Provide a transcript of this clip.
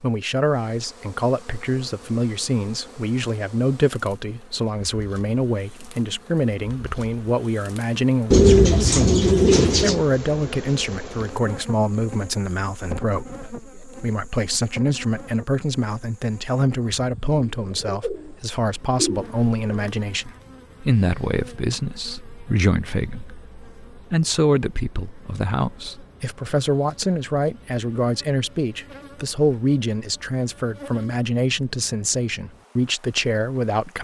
When we shut our eyes and call up pictures of familiar scenes, we usually have no difficulty so long as we remain awake and discriminating between what we are imagining and what's really seen. If we're a delicate instrument for recording small movements in the mouth and throat, we might place such an instrument in a person's mouth and then tell him to recite a poem to himself, as far as possible only in imagination. In that way of business, rejoined Fagin. And so are the people of the house. If Professor Watson is right as regards inner speech, this whole region is transferred from imagination to sensation. Reach the chair without